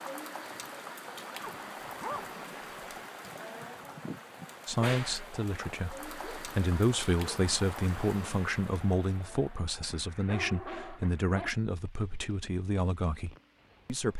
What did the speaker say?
Science to literature, and in those fields they served the important function of moulding the thought processes of the nation in the direction of the perpetuity of the oligarchy.